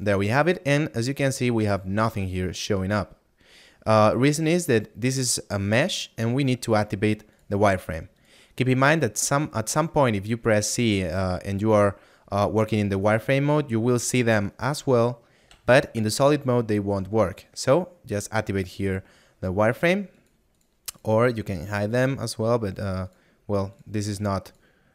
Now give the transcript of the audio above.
there we have it. And as you can see, we have nothing here showing up. Reason is that this is a mesh and we need to activate the wireframe. Keep in mind that at some point, if you press C and you are working in the wireframe mode, you will see them as well, but in the solid mode, they won't work. So just activate here the wireframe, or you can hide them as well, but well, this is not